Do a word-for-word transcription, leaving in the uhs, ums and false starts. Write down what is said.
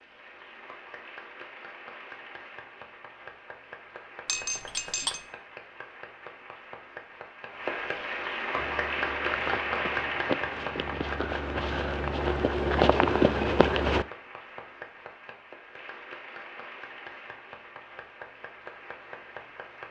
(no speech)